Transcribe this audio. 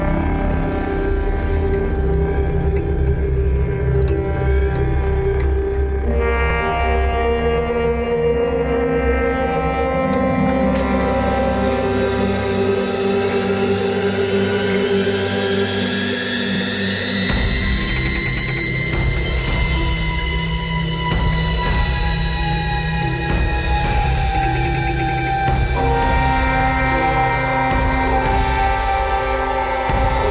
(no speech)